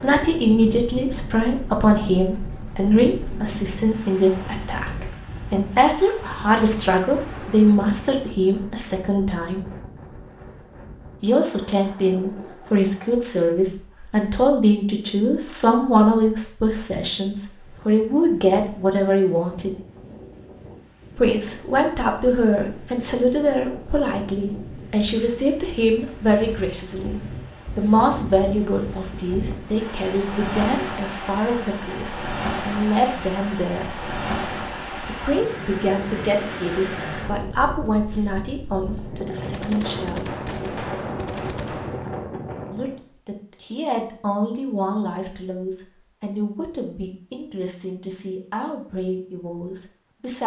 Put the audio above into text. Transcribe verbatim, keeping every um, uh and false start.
Platy immediately sprang upon him and Ring assisted in the attack, and after a hard struggle, they mastered him a second time. He also thanked Din for his good service and told Din to choose some one of his possessions, for he would get whatever he wanted. Prince went up to her and saluted her politely, and she received him very graciously. The most valuable of these they carried with them as far as the cliff, and left them there. The prince began to get giddy, but up went Snati on to the second shelf. Looked that he had only one life to lose, and it would have been interesting to see how brave he was. Besides,